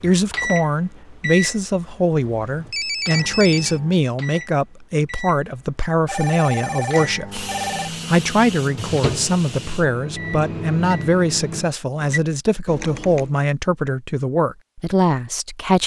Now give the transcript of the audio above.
ears of corn, vases of holy water, and trays of meal make up a part of the paraphernalia of worship. I try to record some of the prayers, but am not very successful as it is difficult to hold my interpreter to the work. At last, catching